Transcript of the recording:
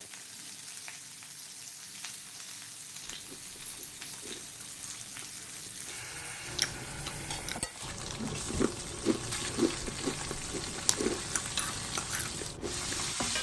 (no speech)